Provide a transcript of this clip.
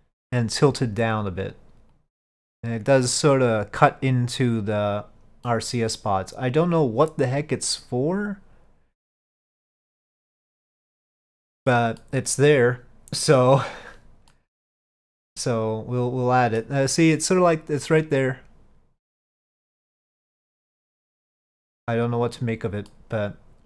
and tilted down a bit. And it does sort of cut into the RCS spots. I don't know what the heck it's for, but it's there, so we'll add it. See, it's sort of like it's right there. I don't know what to make of it, but